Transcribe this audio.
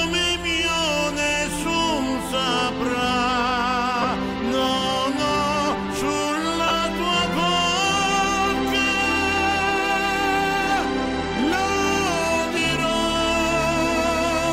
(no speech)